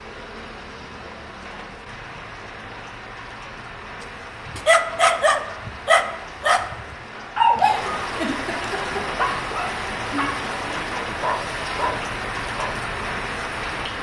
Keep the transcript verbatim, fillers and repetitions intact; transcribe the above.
(no speech)